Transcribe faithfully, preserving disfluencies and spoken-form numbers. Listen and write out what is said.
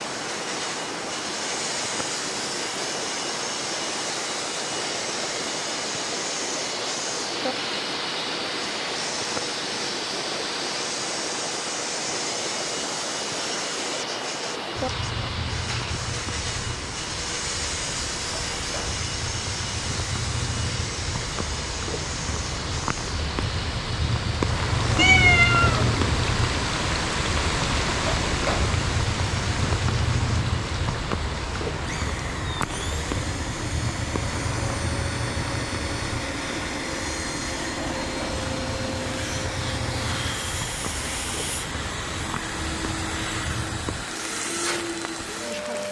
(no speech)